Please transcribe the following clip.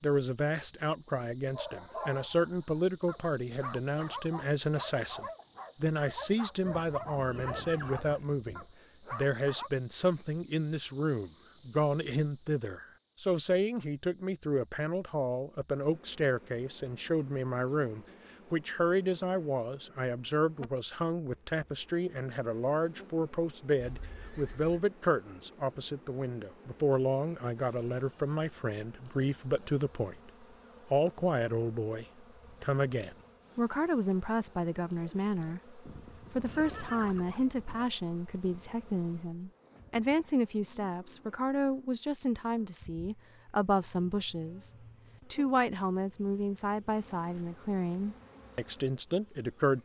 there was a vast outcry against him, and a certain political party had denounced him as an assassin. Then I seized him by the arm and said without moving, "There has been something in this room, gone in thither." So saying, he took me through a paneled hall, up an oak staircase, and showed me my room, which, hurried as I was, I observed was hung with tapestry and had a large 4-post bed with velvet curtains opposite the window. Before long I got a letter from my friend, brief but to the point. "All quiet, old boy. Come again." Ricardo was impressed by the governor's manner. For the first time, a hint of passion could be detected in him. Advancing a few steps, Ricardo was just in time to see, above some bushes, 2 white helmets moving side by side in the clearing. Next instant it occurred